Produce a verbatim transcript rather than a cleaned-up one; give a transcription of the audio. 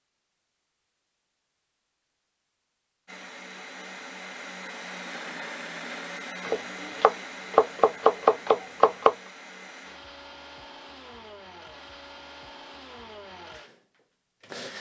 (no speech)